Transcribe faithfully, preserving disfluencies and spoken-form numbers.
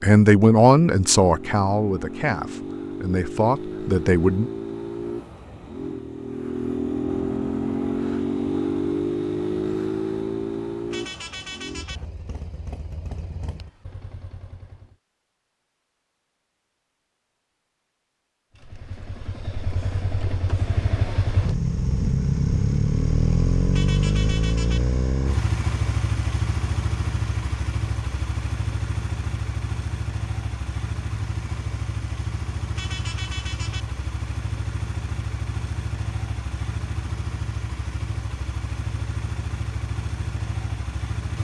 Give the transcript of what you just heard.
And they went on and saw a cow with a calf, and they thought that they would